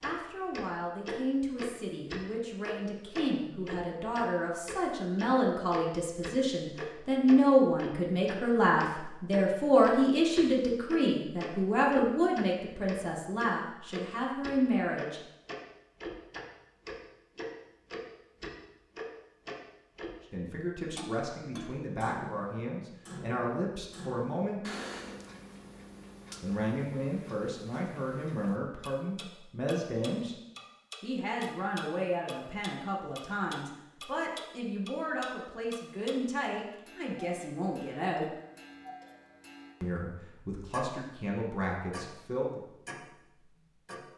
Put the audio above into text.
After a while they came to a city in which reigned a king who had a daughter of such a melancholy disposition that no one could make her laugh. Therefore he issued a decree that whoever would make the princess laugh should have her in marriage. And fingertips resting between the back of our hands and our lips for a moment. And Rangan went in first, and I heard him murmur, "Pardon, mesdames?" "He has run away out of the pen a couple of times, but if you board up the place good and tight, I guess he won't get out." Mirror with clustered candle brackets filled